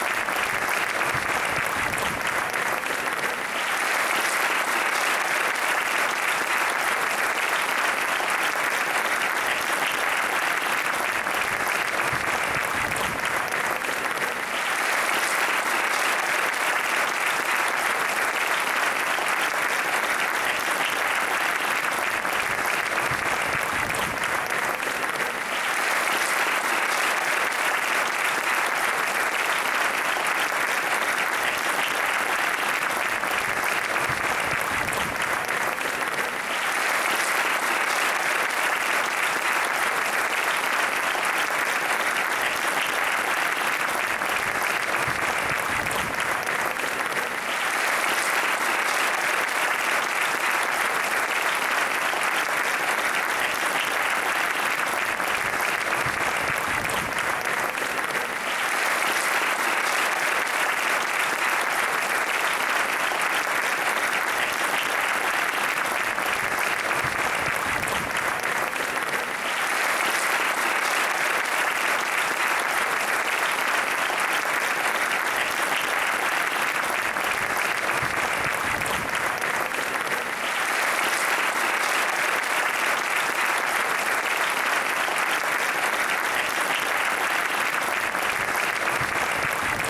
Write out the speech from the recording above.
(no speech)